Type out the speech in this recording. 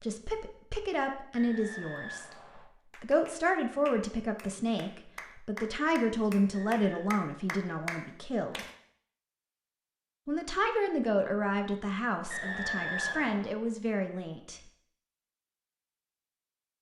Just pick it up and it is yours. The goat started forward to pick up the snake, but the tiger told him to let it alone if he did not want to be killed. When the tiger and the goat arrived at the house of the tiger's friend, it was very late.